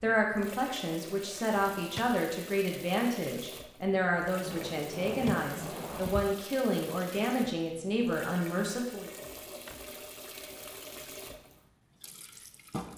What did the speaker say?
There are complexions which set off each other to great advantage, and there are those which antagonize, the one killing or damaging its neighbor unmercifully.